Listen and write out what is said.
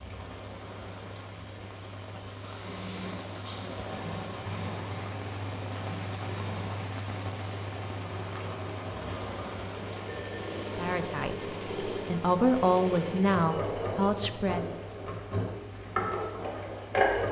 Prioritize, and overall was now outspread